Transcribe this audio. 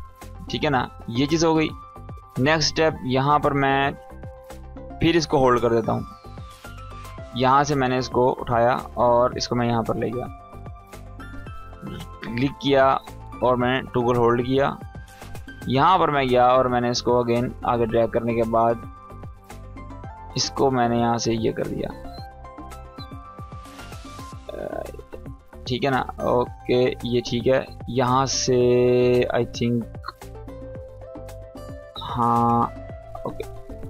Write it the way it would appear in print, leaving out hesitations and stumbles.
ठीक है ना, ये चीज़ हो गई। नेक्स्ट स्टेप, यहाँ पर मैं फिर इसको होल्ड कर देता हूँ। यहाँ से मैंने इसको उठाया और इसको मैं यहाँ पर ले गया, क्लिक किया और मैंने टॉगल होल्ड किया। यहाँ पर मैं गया और मैंने इसको अगेन आगे ड्रैग करने के बाद इसको मैंने यहाँ से ये कर दिया, ठीक है ना। ओके, ये ठीक है। यहाँ से आई थिंक, हाँ ओके,